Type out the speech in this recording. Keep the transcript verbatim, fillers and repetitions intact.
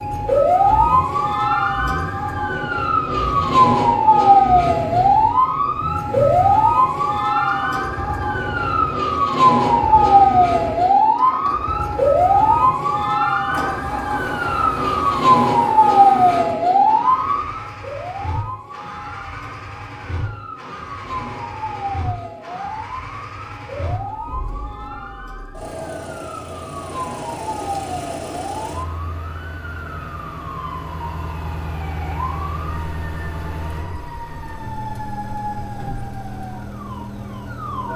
(no speech)